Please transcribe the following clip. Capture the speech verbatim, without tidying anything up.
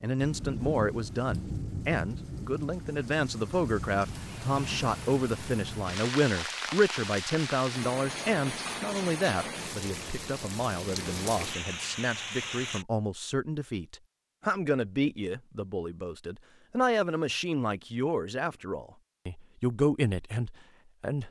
In an instant more, it was done. And, good length in advance of the Foger craft, Tom shot over the finish line, a winner, richer by ten thousand dollars, and not only that, but he had picked up a mile that had been lost and had snatched victory from almost certain defeat. "I'm gonna beat you," the bully boasted, "and I haven't a machine like yours after all." "You'll go in it and, and